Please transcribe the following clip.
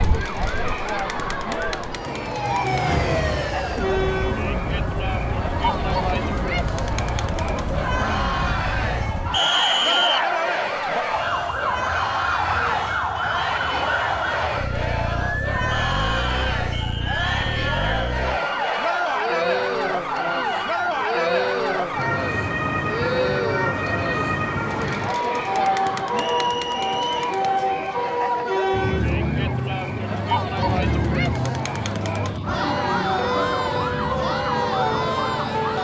(no speech)